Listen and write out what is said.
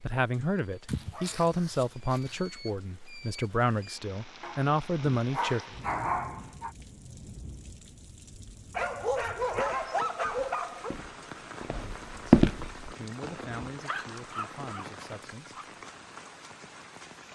but having heard of it, he called himself upon the churchwarden, Mr. Brownrigg still, and offered the money cheerfully. Whom were the families of 2 or 3 farmers of substance,